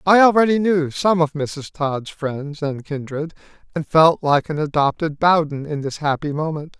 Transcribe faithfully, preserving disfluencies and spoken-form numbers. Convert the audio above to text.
I already knew some of Missus Todd's friends and kindred, and felt like an adopted Bowden in this happy moment.